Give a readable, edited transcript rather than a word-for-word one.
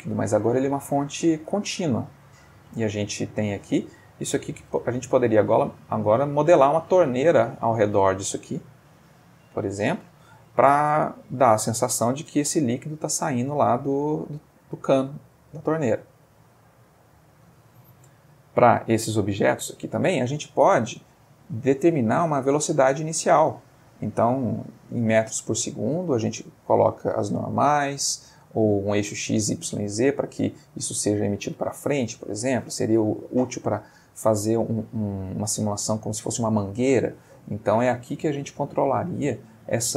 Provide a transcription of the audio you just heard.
mas agora ele é uma fonte contínua. E a gente tem aqui, isso aqui que a gente poderia agora modelar uma torneira ao redor disso aqui, por exemplo, para dar a sensação de que esse líquido está saindo lá do cano da torneira. Para esses objetos aqui também, a gente pode determinar uma velocidade inicial. Então, em metros por segundo, a gente coloca as normais, ou um eixo x, y e z, para que isso seja emitido para frente, por exemplo. Seria útil para fazer uma simulação como se fosse uma mangueira. Então, é aqui que a gente controlaria essa